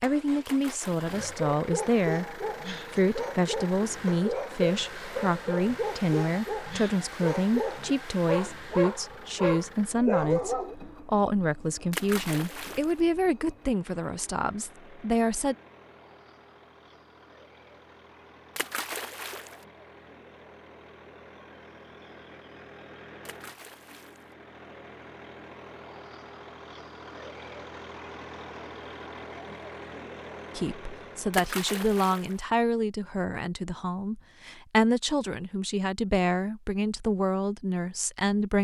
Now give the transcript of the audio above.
Everything that can be sold at a stall is there. Fruit, vegetables, meat, fish, crockery, tinware, children's clothing, cheap toys, boots, shoes, and sunbonnets, all in reckless confusion. It would be a very good thing for the Rostovs. They are said... keep, so that he should belong entirely to her and to the home, and the children whom she had to bear, bring into the world, nurse, and bring